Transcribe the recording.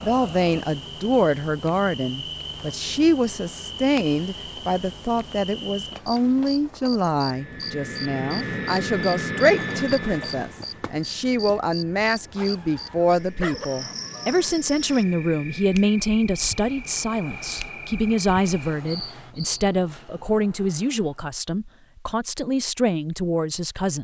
Belvane adored her garden, but she was sustained by the thought that it was only July just now. "I shall go straight to the Princess, and she will unmask you before the people." Ever since entering the room, he had maintained a studied silence, keeping his eyes averted, instead of, according to his usual custom, constantly straying towards his cousin.